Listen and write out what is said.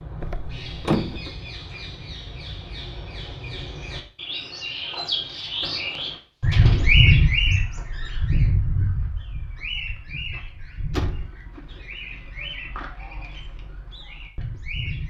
(no speech)